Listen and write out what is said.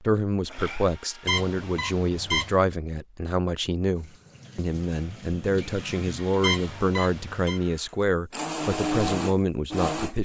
Durham was perplexed and wondered what Julius was driving at and how much he knew him then, and there touching his luring of Bernard to Crimea Square, but the present moment was not propitious.